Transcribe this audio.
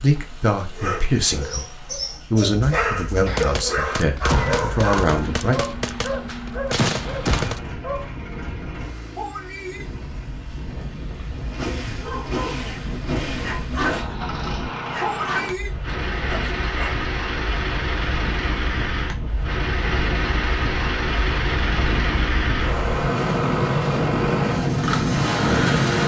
Bleak, dark, and piercing cold. It was a night for the well-housed and dead to draw around the bright.